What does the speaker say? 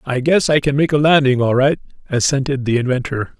"I guess I can make a landing all right," assented the inventor.